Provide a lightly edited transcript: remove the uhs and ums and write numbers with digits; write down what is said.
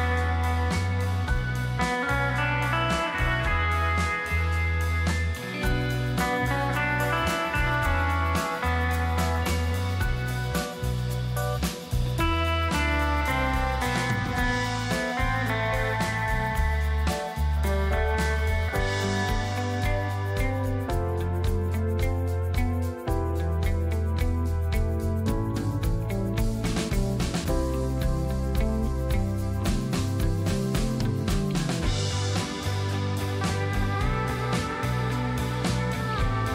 (no speech)